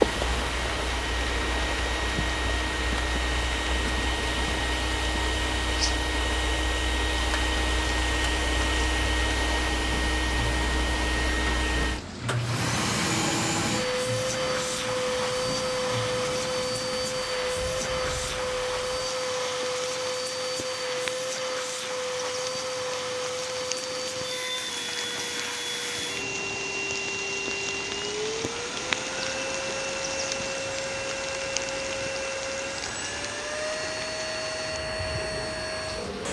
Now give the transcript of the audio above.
(no speech)